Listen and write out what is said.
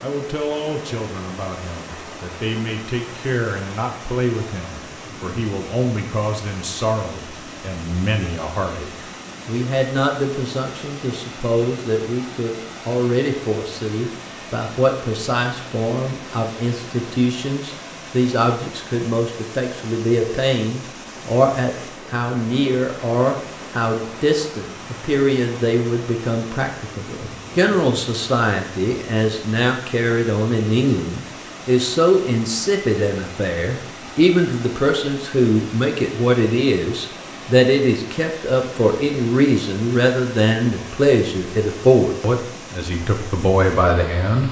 I will tell all children about him, that they may take care and not play with him, for he will only cause them sorrow and many a heartache. We had not the presumption to suppose that we could already foresee by what precise form of institutions these objects could most effectually be attained, or at how near or how distant a period they would become practicable. General society, as now carried on in England, is so insipid an affair, even to the persons who make it what it is, that it is kept up for any reason rather than the pleasure it affords. As he took the boy by the hand,